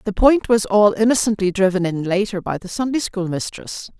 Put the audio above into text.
The point was all innocently driven in later by the Sunday school mistress.